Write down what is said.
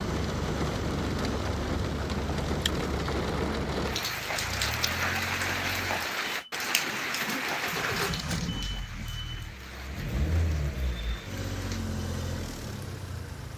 (no speech)